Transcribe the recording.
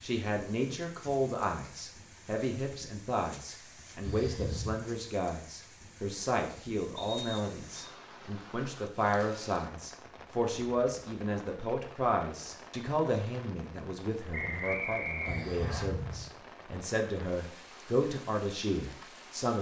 She had nature-cold eyes, heavy hips and thighs, and waist of slenderest guise. Her sight healed all maladies, and quenched the fire of sighs. For she was, even as the poet cries. She called a handmaid that was with her in her apartment by way of service, and said to her, "Go to Ardashir, son of